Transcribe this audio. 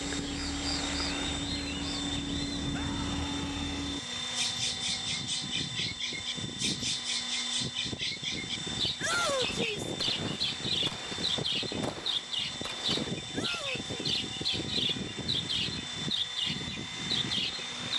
(no speech)